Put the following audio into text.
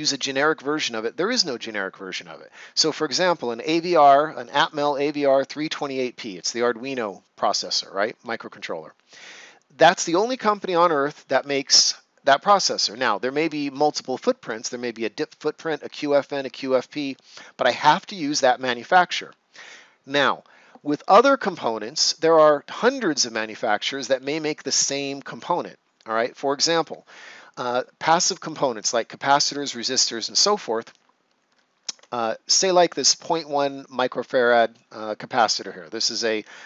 use a generic version of it. There is no generic version of it. So for example, an AVR, an Atmel AVR 328P, it's the Arduino processor, right? Microcontroller. That's the only company on earth that makes that processor. Now, there may be multiple footprints. There may be a DIP footprint, a QFN, a QFP, but I have to use that manufacturer. Now, with other components, there are hundreds of manufacturers that may make the same component. All right. For example, passive components like capacitors, resistors, and so forth. Say like this 0.1 microfarad capacitor here. This is a